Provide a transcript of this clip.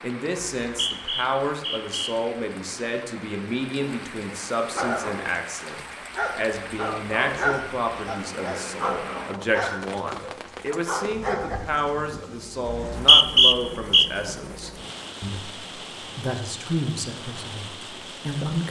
In this sense, the powers of the soul may be said to be a medium between substance and accident, as being natural properties of the soul. Objection 1. It would seem that the powers of the soul do not flow from its essence. That is true, said Percival, and